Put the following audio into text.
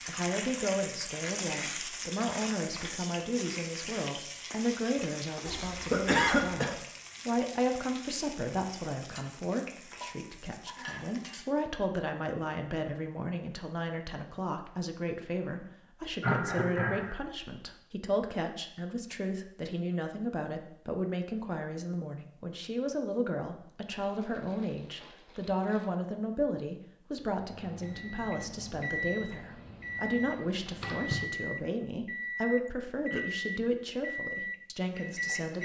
The higher we go in the scale of life, the more onerous become our duties in this world, and the greater is our responsibility to God. "Why, I have come for supper, that's what I have come for!" shrieked Ketch, trembling. "Were I told that I might lie in bed every morning until 9 or 10 o'clock, as a great favour, I should consider it a great punishment." He told Ketch, and with truth, that he knew nothing about it, but would make inquiries in the morning. When she was a little girl, a child of her own age, the daughter of one of the nobility, was brought to Kensington Palace to spend the day with her. "I do not wish to force you to obey me. I would prefer that you should do it cheerfully." Jenkins descended